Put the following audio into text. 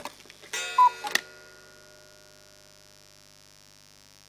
(no speech)